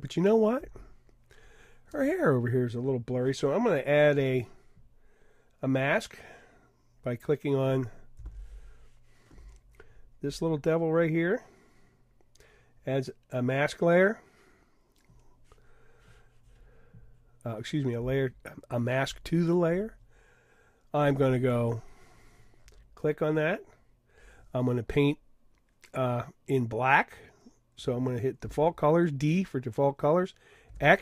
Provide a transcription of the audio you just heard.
But you know what? Her hair over here is a little blurry, so I'm going to add a mask by clicking on this little devil right here. Adds a mask layer. A mask to the layer. I'm going to go click on that. I'm going to paint in black. So I'm going to hit default colors, D for default colors, X